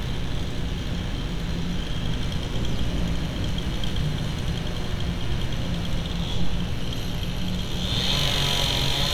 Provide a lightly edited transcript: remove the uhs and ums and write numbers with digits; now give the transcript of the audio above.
(no speech)